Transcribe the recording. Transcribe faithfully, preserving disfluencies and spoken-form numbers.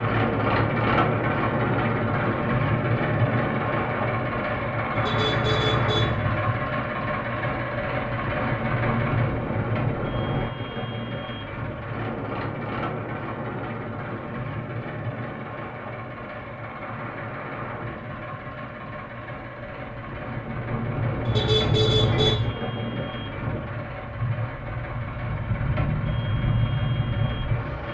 (no speech)